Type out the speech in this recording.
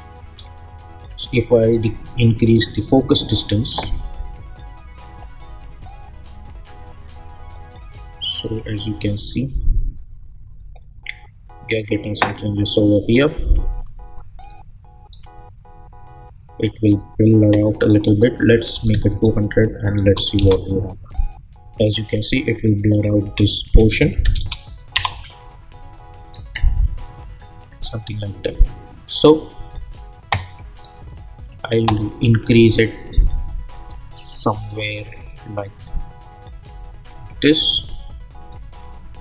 if I increase the focus distance, so as you can see we are getting some changes over here. It will blur out a little bit. Let's make it 200 and let's see what will happen. As you can see, it will blur out this portion, something like that. So I'll increase it somewhere like this.